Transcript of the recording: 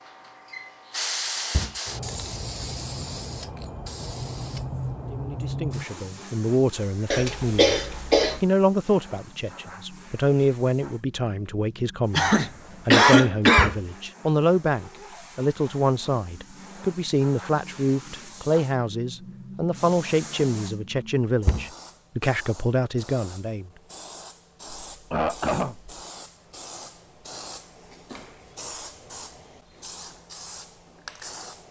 Dimly distinguishable from the water and the faint moonlight, he no longer thought about the Chechens, but only of when it would be time to wake his comrades and of going home to the village. On the low bank, a little to one side, could be seen the flat-roofed clay houses and the funnel-shaped chimneys of a Chechen village. Lukashka pulled out his gun and aimed.